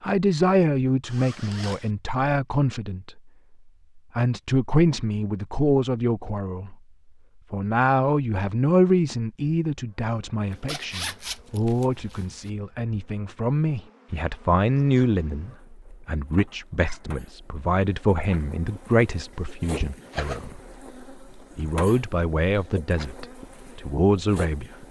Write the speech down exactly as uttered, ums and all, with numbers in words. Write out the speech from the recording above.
I desire you to make me your entire confidant, and to acquaint me with the cause of your quarrel, for now you have no reason either to doubt my affection, or to conceal anything from me." He had fine new linen, and rich vestments provided for him in the greatest profusion thereof. He rode by way of the desert towards Arabia,